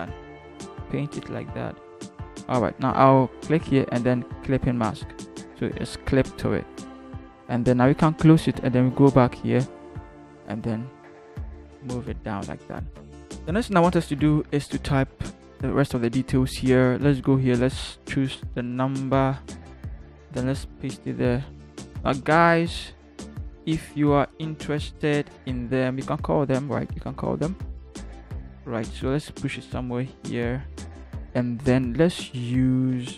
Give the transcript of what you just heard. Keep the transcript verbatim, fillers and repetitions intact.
and paint it like that. All right, now I'll click here and then clipping mask, so it's clipped to it, and then now we can close it, and then we go back here and then move it down like that. The next thing I want us to do is to type the rest of the details here. Let's go here, let's choose the number, then let's paste it there. Now guys, if you are interested in them, you can call them, right? You can call them, right? So let's push it somewhere here, and then let's use